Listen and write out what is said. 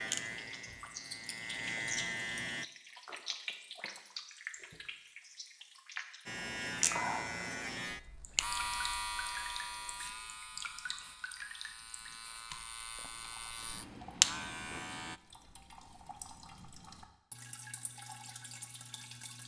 (no speech)